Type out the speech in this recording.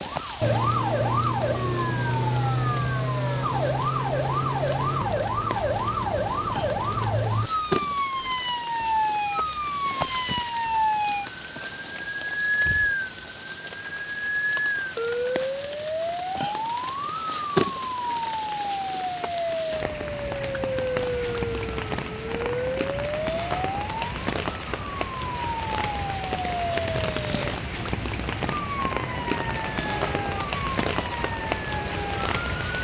(no speech)